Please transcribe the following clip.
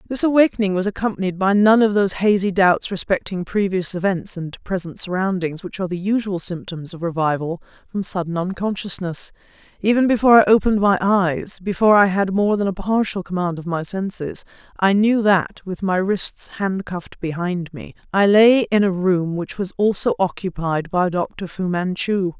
This awakening was accompanied by none of those hazy doubts respecting previous events and present surroundings which are the usual symptoms of revival from sudden unconsciousness. Even before I opened my eyes, before I had more than a partial command of my senses, I knew that, with my wrists handcuffed behind me, I lay in a room which was also occupied by Dr. Fu Manchu.